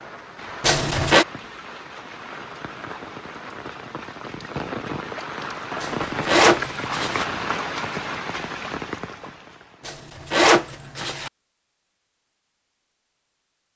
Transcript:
(no speech)